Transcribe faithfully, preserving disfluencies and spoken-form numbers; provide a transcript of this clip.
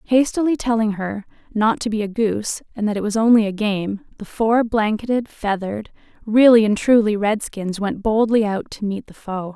Hastily telling her not to be a goose and that it was only a game, the four blanketed, feathered, really and truly redskins went boldly out to meet the foe.